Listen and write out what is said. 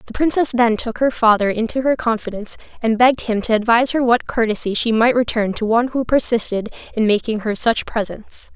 The princess then took her father into her confidence and begged him to advise her what courtesy she might return to one who persisted in making her such presents.